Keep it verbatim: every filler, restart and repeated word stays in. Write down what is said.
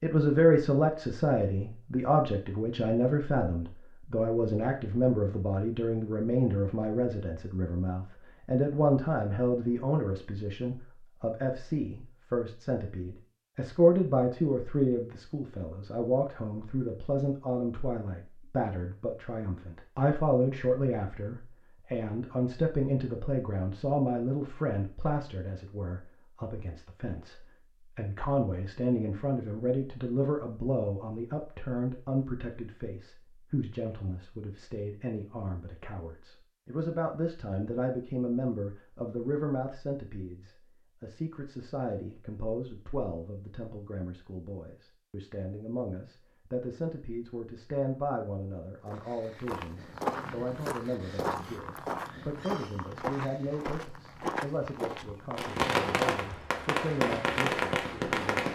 It was a very select society, the object of which I never fathomed, though I was an active member of the body during the remainder of my residence at Rivermouth, and at one time held the onerous position of F C, First Centipede. Escorted by two or three of the schoolfellows, I walked home through the pleasant autumn twilight, battered but triumphant. I followed shortly after, and, on stepping into the playground, saw my little friend plastered, as it were, up against the fence, and Conway standing in front of him ready to deliver a blow on the upturned, unprotected face, whose gentleness would have stayed any arm but a coward's. It was about this time that I became a member of the Rivermouth Centipedes, a secret society composed of twelve of the Temple Grammar School boys, understanding among us that the Centipedes were to stand by one another on all occasions, though I don't remember that we did. But further than this, we had no purpose, unless it was to accomplish our goal, for bringing out